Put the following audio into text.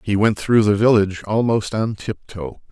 He went through the village almost on tiptoe.